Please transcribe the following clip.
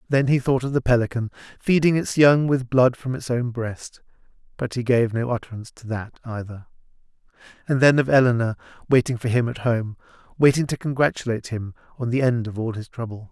Then he thought of the pelican, feeding its young with blood from its own breast, but he gave no utterance to that either. And then of Eleanor, waiting for him at home, waiting to congratulate him on the end of all his trouble.